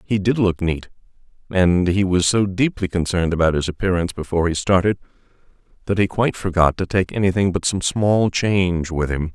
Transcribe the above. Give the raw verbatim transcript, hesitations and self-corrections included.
He did look neat, and he was so deeply concerned about his appearance before he started that he quite forgot to take anything but some small change with him.